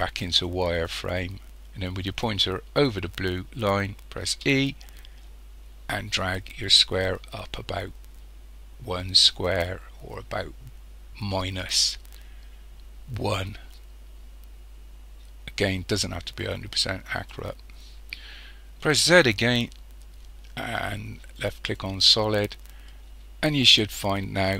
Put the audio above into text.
back into wireframe, and then with your pointer over the blue line, press E and drag your square up about 1 square, or about -1. Again, doesn't have to be 100% accurate. Press Z again and left click on solid, and you should find now